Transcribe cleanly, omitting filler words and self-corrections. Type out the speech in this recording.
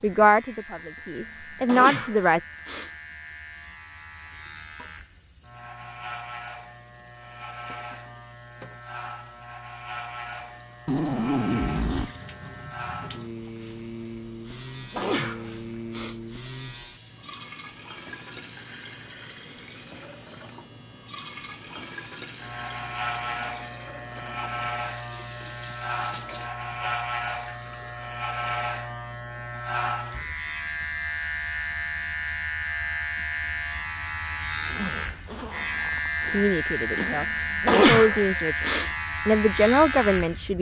regard to the public peace, if not to the right. Communicated itself, imposed the insurgents, and if the general government should